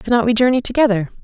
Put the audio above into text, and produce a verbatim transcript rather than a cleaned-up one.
Cannot we journey together?